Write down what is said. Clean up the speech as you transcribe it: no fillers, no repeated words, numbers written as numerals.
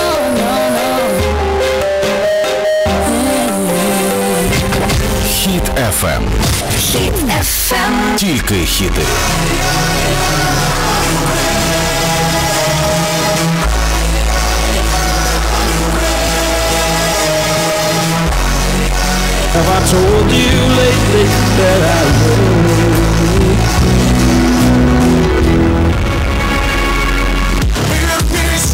Хіт FM. Хіт FM. Тільки хіти. Have I told you lately that I love you?